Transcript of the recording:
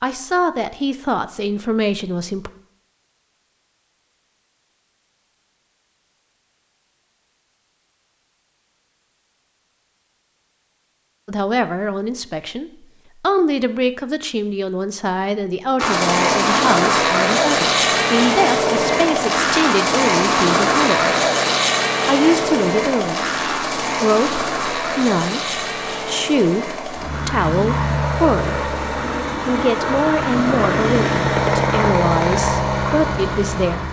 I saw that he thought the information was important. However, on inspection, only the brick of the chimney on one side and the outer walls of the house on the other. In that, the space extended only to the corner. I used to read it alone. Rope, knife, shoe, towel, cord. You get more and more bewildered to analyze, but it was there.